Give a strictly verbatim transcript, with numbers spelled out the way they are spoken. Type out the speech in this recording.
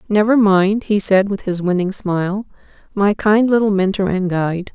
"Never mind," he said with his winning smile, "my kind little mentor and guide.